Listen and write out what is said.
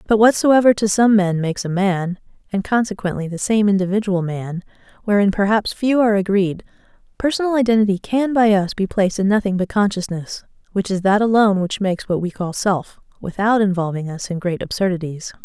But whatsoever to some men makes a man, and consequently the same individual man, wherein perhaps few are agreed, personal identity can by us be placed in nothing but consciousness, which is that alone which makes what we call self, without involving us in great absurdities.